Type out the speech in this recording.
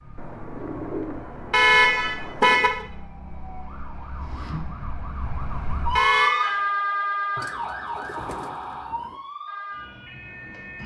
(no speech)